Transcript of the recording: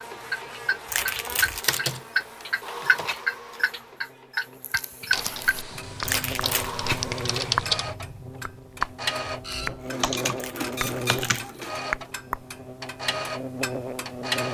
(no speech)